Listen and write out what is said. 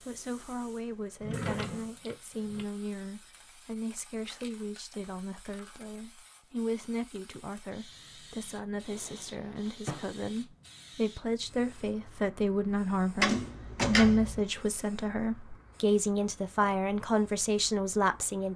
But so far away was it that at night it seemed no nearer, and they scarcely reached it on the third day. He was nephew to Arthur, the son of his sister and his cousin. They pledged their faith that they would not harm her, and a message was sent to her. Gazing into the fire, and conversation was lapsing in